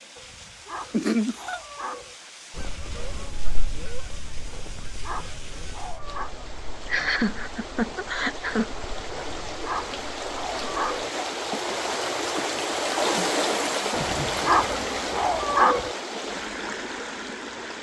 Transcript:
(no speech)